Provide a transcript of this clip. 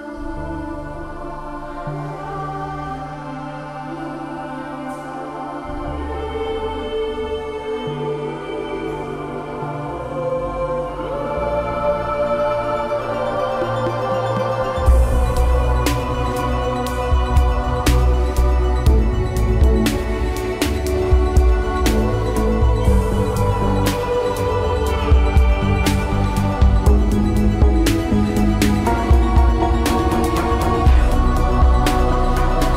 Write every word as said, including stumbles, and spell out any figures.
(no speech)